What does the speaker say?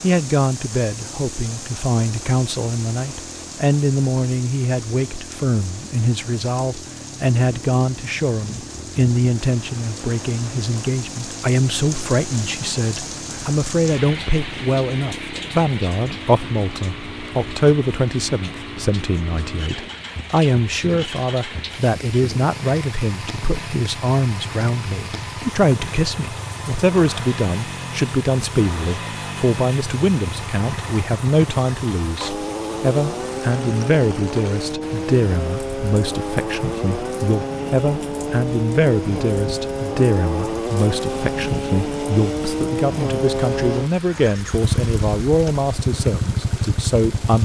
He had gone to bed hoping to find counsel in the night, and in the morning he had waked firm in his resolve, and had gone to Shoreham in the intention of breaking his engagement. "I am so frightened," she said. "I'm afraid I don't paint well enough." Vanguard, off Malta, October the 27th, 1798. "I am sure, father, that it is not right of him to put his arms round me. He tried to kiss me." "Whatever is to be done should be done speedily, for by Mr. Wyndham's account we have no time to lose. Ever and invariably dearest, dear Emma, most affectionately, your ever and invariably dearest, dear Emma, most affectionately, yours." That the government of this country will never again force any of our royal master's servants to so